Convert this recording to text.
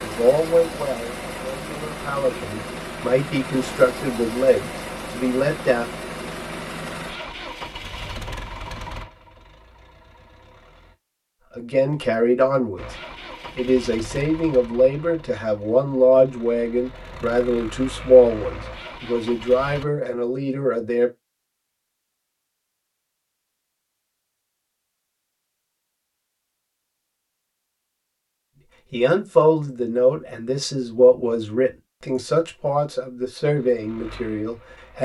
all went well, regular paladin might be constructed with legs to be let down. Again carried onwards. It is a saving of labor to have one large wagon rather than two small ones, because a driver and a leader are there. He unfolded the note, and this is what was written. Such parts of the surveying material